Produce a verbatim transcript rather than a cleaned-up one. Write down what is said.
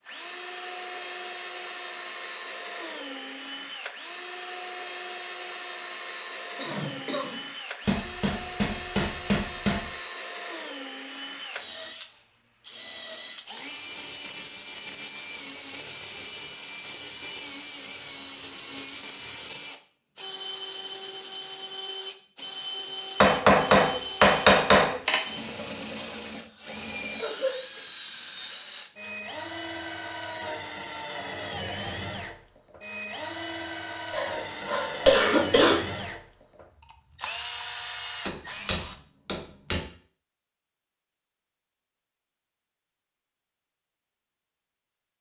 (no speech)